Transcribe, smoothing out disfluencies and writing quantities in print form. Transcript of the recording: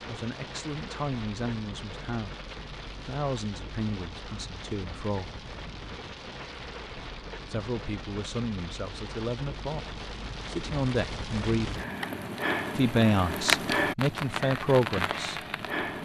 What an excellent time these animals must have. Thousands of penguins passing to and fro. Several people were sunning themselves at 11 o'clock, sitting on deck and breathing. Bay ice, making fair progress.